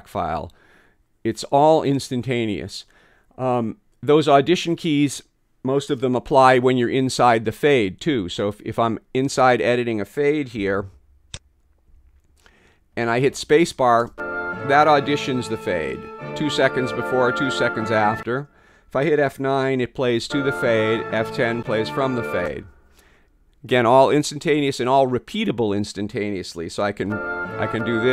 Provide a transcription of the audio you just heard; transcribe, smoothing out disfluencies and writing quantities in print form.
file. It's all instantaneous. Those audition keys, most of them apply when you're inside the fade too. So if I'm inside editing a fade here and I hit spacebar, that auditions the fade. 2 seconds before, 2 seconds after. If I hit F9, it plays to the fade. F10 plays from the fade. Again, all instantaneous and all repeatable instantaneously. So I can do this.